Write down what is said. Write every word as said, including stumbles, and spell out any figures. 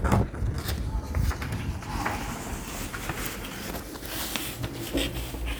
(no speech)